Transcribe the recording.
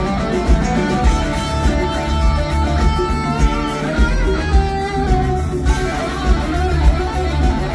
(no speech)